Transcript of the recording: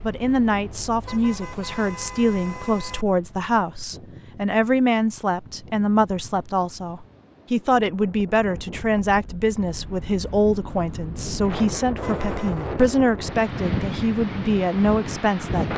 But in the night soft music was heard stealing close towards the house, and every man slept, and the mother slept also. He thought it would be better to transact business with his old acquaintance, so he sent for Pépin. The prisoner expected that he would be at no expense that